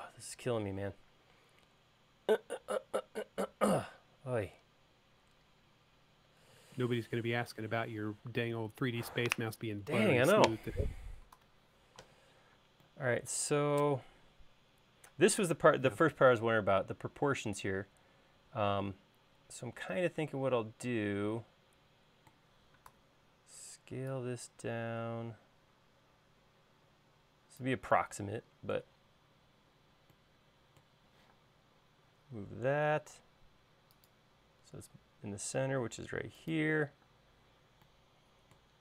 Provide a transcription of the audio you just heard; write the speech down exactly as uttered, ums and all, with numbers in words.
Oh, this is killing me, man. Oy. Nobody's going to be asking about your dang old three D Space Mouse being dang, I know. Today. All right, so this was the part, the first part I was wondering about, the proportions here. Um, so I'm kind of thinking what I'll do, scale this down. This will be approximate, but move that. So it's in the center, which is right here.